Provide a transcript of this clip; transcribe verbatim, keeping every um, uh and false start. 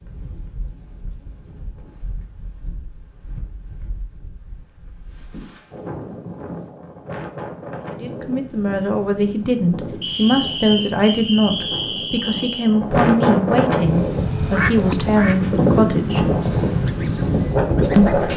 He did commit the murder or whether he didn't, he must know that I did not, because he came upon me waiting as he was tearing for the cottage.